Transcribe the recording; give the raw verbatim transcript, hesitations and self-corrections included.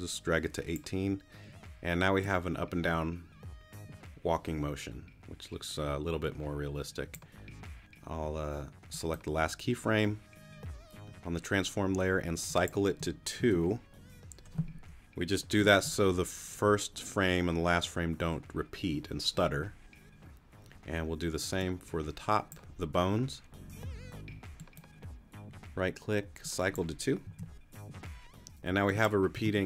Just drag it to eighteen, and now we have an up and down walking motion, which looks a little bit more realistic. I'll uh, select the last keyframe on the transform layer and cycle it to two. We just do that so the first frame and the last frame don't repeat and stutter. And we'll do the same for the top, the bones. Right click, cycle to two. And now we have a repeating